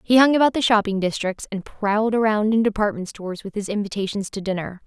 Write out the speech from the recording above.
He hung about the shopping districts and prowled around in department stores with his invitations to dinner.